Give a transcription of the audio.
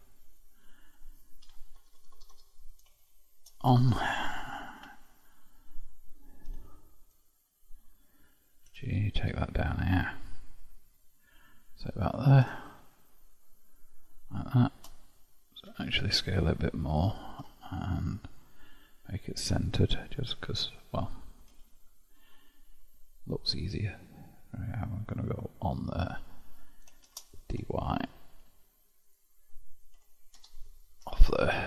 on G, take that down here. So about there, like that. So actually scale it a bit more and make it centered, just because, well, looks easier. Right, I'm going to go on there, dy, off there.